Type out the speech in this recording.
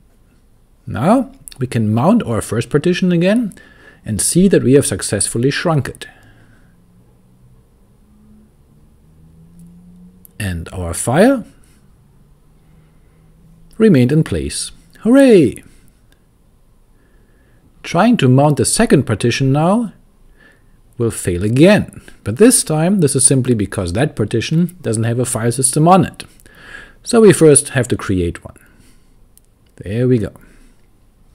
Now we can mount our first partition again and see that we have successfully shrunk it. And our fire remained in place. Hooray! Trying to mount the second partition now will fail again, but this time this is simply because that partition doesn't have a file system on it. So we first have to create one. There we go.